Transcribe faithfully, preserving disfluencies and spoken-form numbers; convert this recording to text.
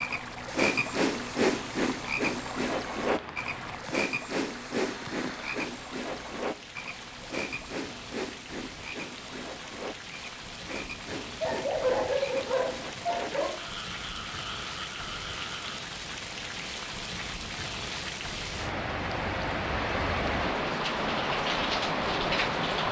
(no speech)